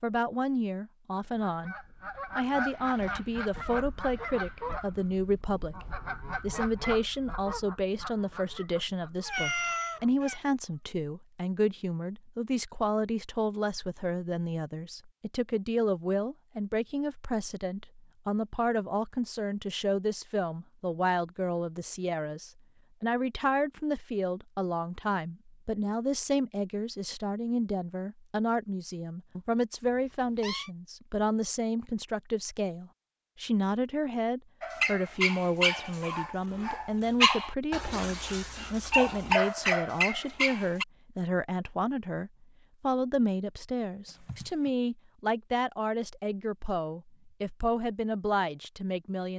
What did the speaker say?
For about 1 year, off and on, I had the honor to be the photoplay critic of the New Republic. This invitation also based on the first edition of this book. And he was handsome, too, and good-humored, though these qualities told less with her than the others. It took a deal of will and breaking of precedent on the part of all concerned to show this film The Wild Girl of the Sierras, and I retired from the field a long time. But now this same Eggers is starting in Denver an art museum from its very foundations, but on the same constructive scale. She nodded her head, heard a few more words from Lady Drummond, and then with a pretty apology and a statement made so that all should hear her that her aunt wanted her, followed the maid upstairs. Looks to me like that artist Edgar Poe, if Poe had been obliged to make millions